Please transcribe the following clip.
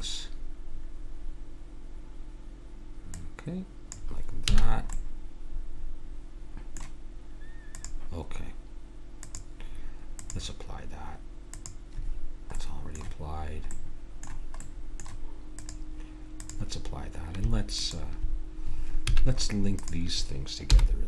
Okay, like that. Okay, let's apply that. That's already applied. Let's apply that, and let's link these things together